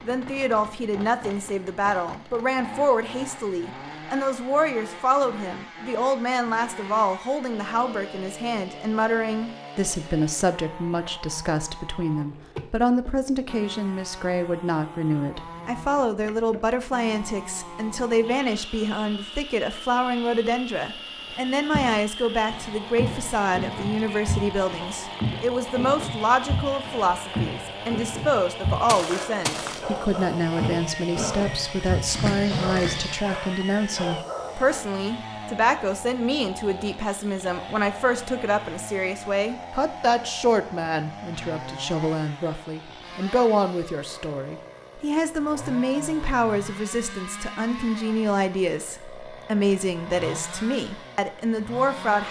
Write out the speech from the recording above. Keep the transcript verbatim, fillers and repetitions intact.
Then Theodulf heeded nothing save the battle, but ran forward hastily, and those warriors followed him, the old man last of all, holding the hauberk in his hand and muttering. This had been a subject much discussed between them, but on the present occasion Miss Grey would not renew it. I followed their little butterfly antics until they vanished behind the thicket of flowering rhododendra, and then my eyes go back to the great facade of the university buildings. It was the most logical of philosophies, and disposed of all loose ends. He could not now advance many steps without spying eyes to track and denounce him. Personally, tobacco sent me into a deep pessimism when I first took it up in a serious way. Cut that short, man, interrupted Chauvelin roughly, and go on with your story. He has the most amazing powers of resistance to uncongenial ideas. Amazing, that is, to me. In the Dwarf Rod